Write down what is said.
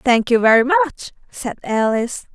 "Thank you very much," said Alice.